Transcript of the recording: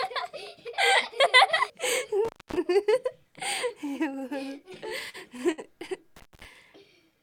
(no speech)